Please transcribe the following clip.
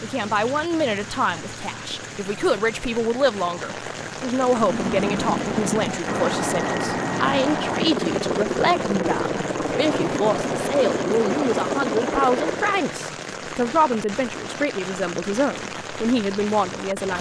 We can't buy 1 minute at a time with cash. If we could, rich people would live longer. There's no hope of getting a talk with Miss Lantry before she sails. I entreat you to reflect, madame. If you force the sail, you will lose 100,000 francs. Because Robin's adventures greatly resembled his own, when he had been wandering as a knight.